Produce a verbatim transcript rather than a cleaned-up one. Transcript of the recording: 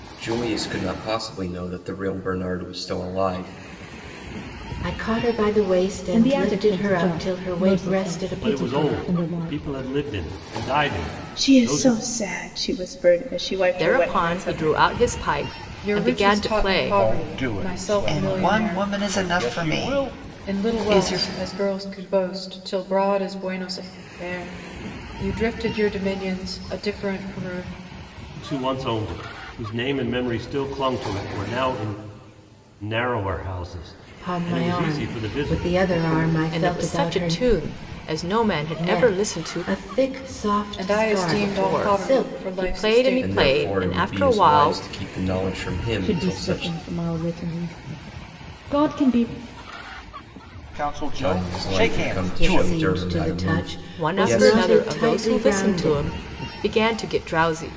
Julius could not possibly know that the real Bernard was still alive. I caught her by the waist and, and the lifted her up till her weight rested upon it. But it was old. People had lived in it and died in it. She is Those so sad, she whispered as she wiped her wet hands. Thereupon he drew out his pipe Your and began to play. Do it. And one woman is enough yes, for me. Will. In little Wells, as girls could boast, till broad as Buenos Aires, you drifted your dominions, a different Peru. Who once owned it, whose name and memory still clung to it, were now in narrower houses. Upon my arm, with the other arm, I and felt it was such a tune as no man had yeah. ever listened to. A thick, soft and I esteemed all poverty for life. He played and he played, and, and after a while, to keep the knowledge from him until such. From our written God can be. Council Joe, shake hands. He seemed to the touch. One after another of those who listened to him began to get drowsy.